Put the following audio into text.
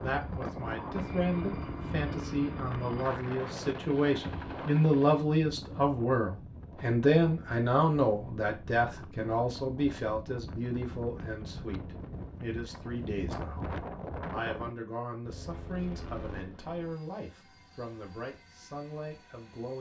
That was my different fantasy on the loveliest situation, in the loveliest of worlds. And then I now know that death can also be felt as beautiful and sweet. It is 3 days now. I have undergone the sufferings of an entire life, from the bright sunlight of glowing